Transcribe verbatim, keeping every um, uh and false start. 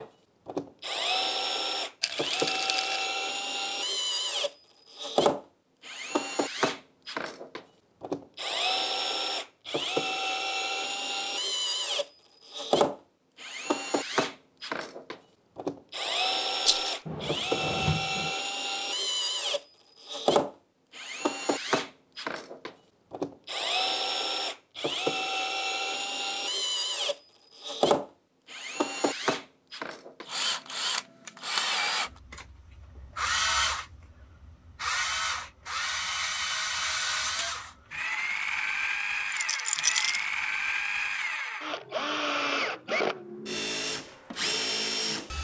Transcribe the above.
(no speech)